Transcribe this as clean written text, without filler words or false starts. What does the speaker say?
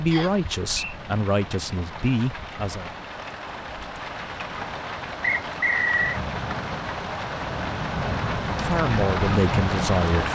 be righteous, and righteousness be as our far more than they can desire